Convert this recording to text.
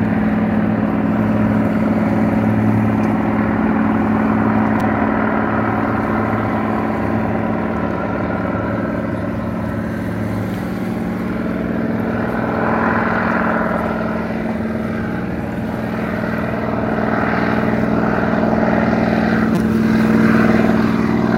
(no speech)